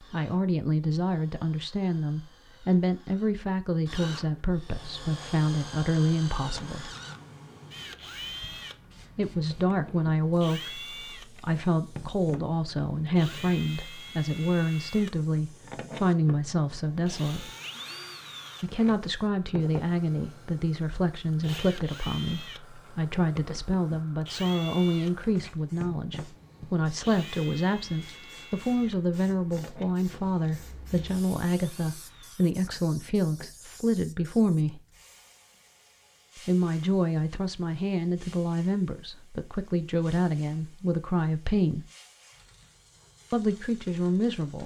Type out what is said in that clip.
I ardently desired to understand them, and bent every faculty towards that purpose, but found it utterly impossible. It was dark when I awoke. I felt cold also, and half frightened, as it were instinctively, finding myself so desolate. I cannot describe to you the agony that these reflections inflicted upon me. I tried to dispel them, but sorrow only increased with knowledge. When I slept or was absent, the forms of the venerable blind father, the gentle Agatha, and the excellent Felix flitted before me. In my joy I thrust my hand into the live embers, but quickly drew it out again, with a cry of pain. Lovely creatures were miserable,